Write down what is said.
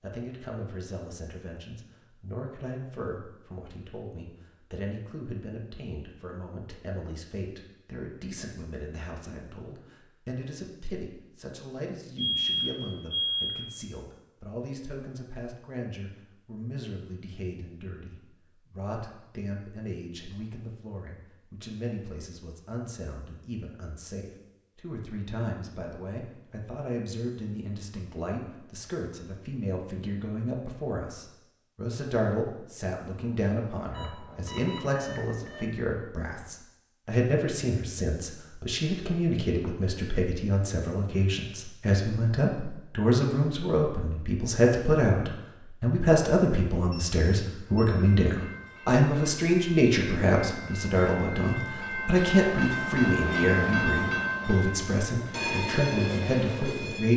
Nothing had come of her zealous interventions, nor could I infer, from what he told me, that any clue had been obtained, for a moment, to Emily's fate. 'There are decent women in the house, I am told, and it is a pity such a light as you should be among them, and concealed. But all these tokens of past grandeur were miserably decayed and dirty. Rot, damp, and age had weakened the flooring, which in many places was unsound and even unsafe. 2 or 3 times, by the way, I thought I observed in the indistinct light the skirts of a female figure going up before us. Rosa Dartle sat looking down upon her, as inflexible as a figure of brass. I had never seen her since, but she had communicated with Mr. Peggotty on several occasions. As we went up, doors of rooms were opened and people's heads put out, and we passed other people on the stairs who were coming down. 'I am of a strange nature, perhaps,' Rosa Dartle went on, 'but I can't breathe freely in the air you breathe,' full of expressing, and trembling from head to foot with rage